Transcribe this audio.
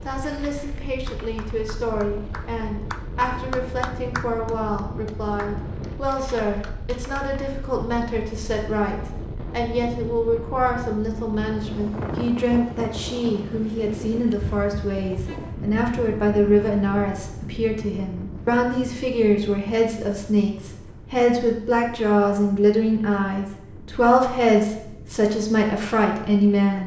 Townsend listened patiently to his story, and, after reflecting for a while, replied, "Well, sir, it's not a difficult matter to set right, and yet it will require some little management." He dreamt that she whom he had seen in the forest ways, and afterward by the river Anaris, appeared to him. Round these figures were heads of snakes, heads with black jaws and glittering eyes, 12 heads such as might affright any man.